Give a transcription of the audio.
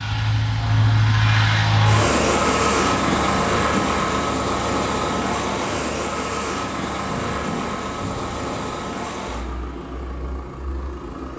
(no speech)